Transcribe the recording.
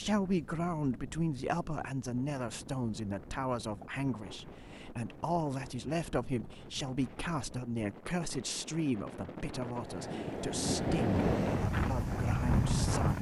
shall be ground between the upper and the nether stones in the towers of Anguish, and all that is left of him shall be cast on the accursed stream of the bitter waters to sting the blood-grimed sun.